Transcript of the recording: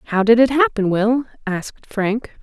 "How did it happen, Will?" asked Frank.